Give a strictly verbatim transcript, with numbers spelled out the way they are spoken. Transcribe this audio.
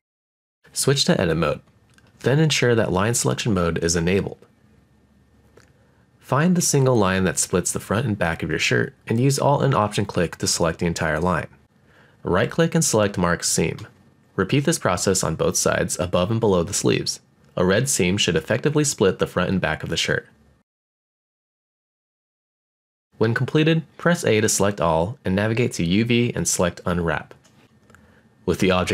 Switch to Edit Mode, then ensure that Line Selection Mode is enabled. Find the single line that splits the front and back of your shirt and use Alt and Option click to select the entire line. Right-click and select Mark Seam. Repeat this process on both sides above and below the sleeves. A red seam should effectively split the front and back of the shirt. When completed, press A to select all and navigate to U V and select Unwrap. With the object